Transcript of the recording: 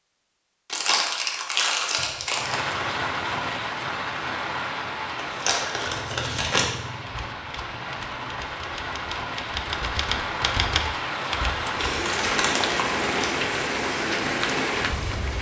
(no speech)